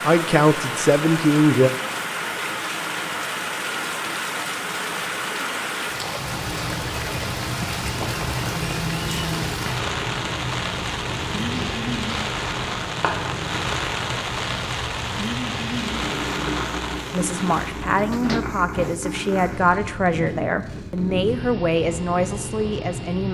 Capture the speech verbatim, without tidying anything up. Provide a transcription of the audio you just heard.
I counted seventeen zip. Missus Marsh, patting in her pocket as if she had got a treasure there, and made her way as noiselessly as any